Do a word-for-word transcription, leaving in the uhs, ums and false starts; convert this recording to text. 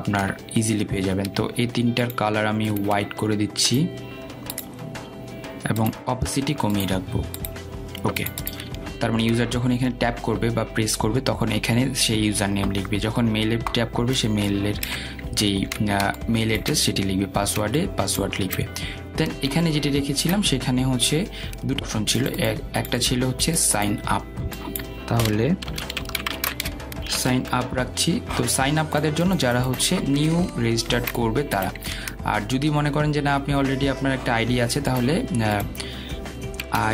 আপনার ইজিলি পেয়ে যাবেন। তো এই তিনটার কালার আমি হোয়াইট করে দিচ্ছি এবং অপোসিটি কমিয়ে রাখবো। ওকে, তার মানে ইউজার যখন এখানে ট্যাপ করবে বা প্রেস করবে তখন এখানে সেই ইউজার নেম লিখবে, যখন মেইলে ট্যাপ করবে সে মেইলের যেই মেইল অ্যাড্রেস সেটি লিখবে, পাসওয়ার্ডে পাসওয়ার্ড লিখবে। দেন এখানে যেটি রেখেছিলাম সেখানে হচ্ছে দুটো অপশন ছিল, একটা ছিল হচ্ছে সাইন আপ, তাহলে সাইন আপ রাখছি। তো সাইন আপ কাদের জন্য? যারা হচ্ছে নিউ রেজিস্টার্ড করবে তারা। আর যদি মনে করেন যে না আপনি অলরেডি আপনার একটা আইডি আছে তাহলে